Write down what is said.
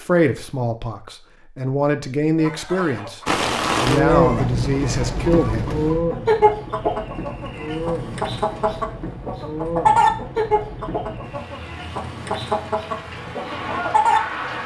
afraid of smallpox and wanted to gain the experience. And now the disease has killed him.